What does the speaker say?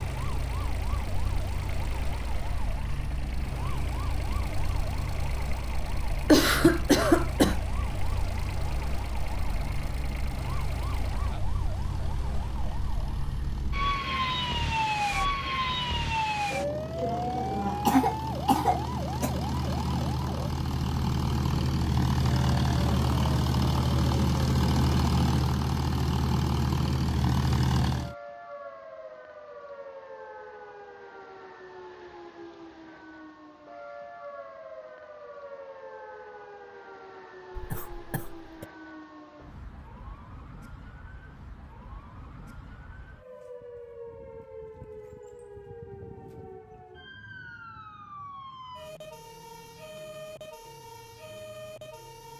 (no speech)